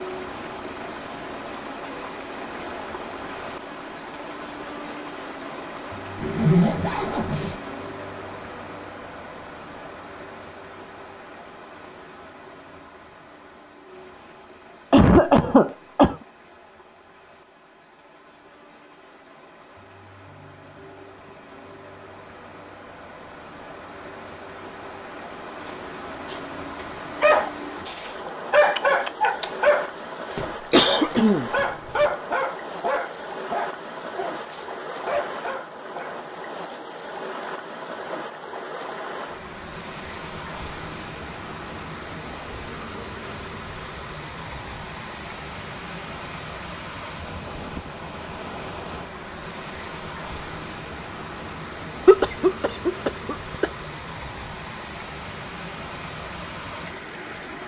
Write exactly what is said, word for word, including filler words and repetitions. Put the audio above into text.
(no speech)